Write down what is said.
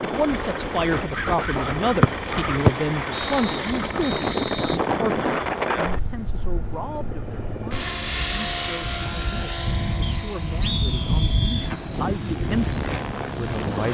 One sets fire to the property of another, seeking revenge or plunder, and is guilty of torture. And the senses are robbed of their plunder. The sure man that is on the beat, life is empty.